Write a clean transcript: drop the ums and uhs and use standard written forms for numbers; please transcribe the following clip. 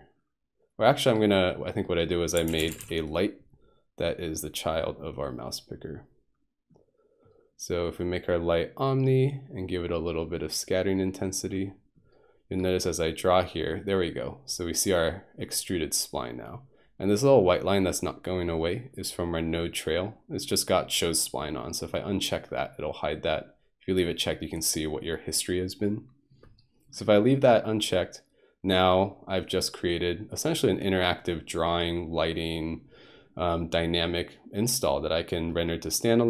Or actually, I think what I do is I made a light that is the child of our mouse picker. So if we make our light omni and give it a little bit of scattering intensity, you'll notice as I draw here, there we go. So we see our extruded spline now. And this little white line that's not going away is from our node trail. It's just got shows spline on. So if I uncheck that, it'll hide that. If you leave it checked, you can see what your history has been. So if I leave that unchecked, now I've just created essentially an interactive drawing, lighting, dynamic install that I can render to standalone.